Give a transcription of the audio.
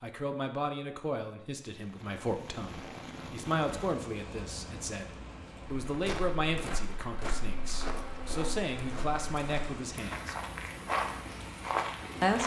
I curled my body in a coil and hissed at him with my forked tongue. He smiled scornfully at this and said, "It was the labor of my infancy to conquer snakes." So saying, he clasped my neck with his hands.